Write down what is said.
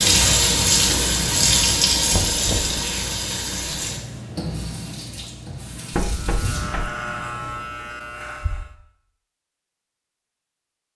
(no speech)